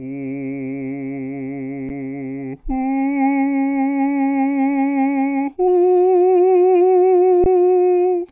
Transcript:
(no speech)